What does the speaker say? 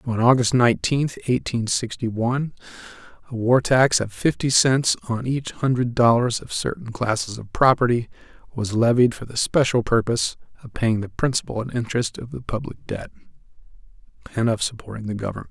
On August 19, 1861, a war tax of 50 cents on each $100 of certain classes of property was levied for the special purpose of paying the principal and interest of the public debt and of supporting the government.